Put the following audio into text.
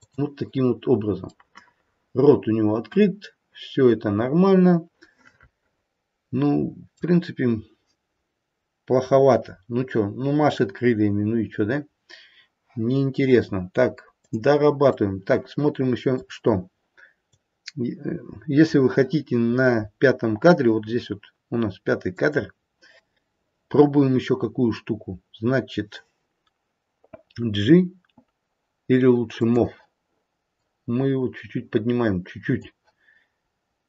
Вот таким вот образом. Рот у него открыт. Все это нормально. Ну, в принципе, плоховато. Ну что, ну машет крыльями, ну и что, да? Неинтересно. Так, дорабатываем. Так, смотрим еще что. Если вы хотите на 5-м кадре, вот здесь вот у нас 5-й кадр, пробуем еще какую штуку. Значит, G или лучше MOV. Мы его чуть-чуть поднимаем, чуть-чуть.